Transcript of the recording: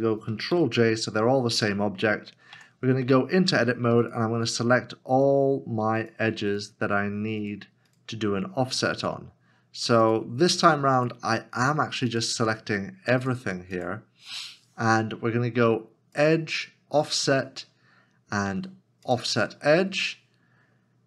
Go Control J so they're all the same object. We're going to go into edit mode and I'm going to select all my edges that I need to do an offset on. So this time round I am actually just selecting everything here, and we're going to go edge, offset, and offset edge.